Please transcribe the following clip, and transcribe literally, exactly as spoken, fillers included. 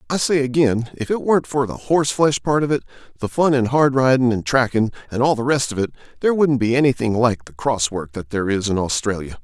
I say again, if it weren't for the horseflesh part of it, the fun in hard riding and tracking and all the rest of it, there wouldn't be anything like the crosswork that there is in Australia.